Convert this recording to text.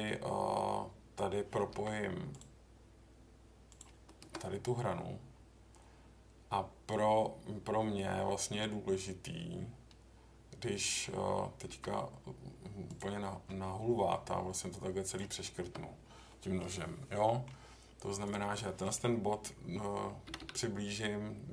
tady propojím tady tu hranu a pro mě vlastně je důležitý, když teďka úplně na hulváta vlastně to takhle celý přeškrtnu tím nožem, jo? To znamená, že ten bod přiblížím